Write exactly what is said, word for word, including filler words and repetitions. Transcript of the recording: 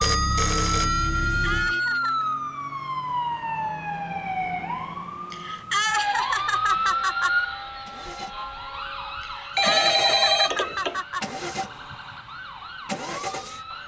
(no speech)